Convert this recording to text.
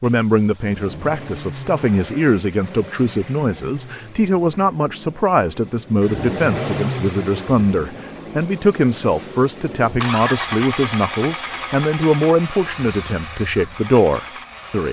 Remembering the painter's practice of stuffing his ears against obtrusive noises, Tito was not much surprised at this mode of defense against visitors' thunder, and betook himself first to tapping modestly with his knuckles, and then to a more importunate attempt to shake the door. 3.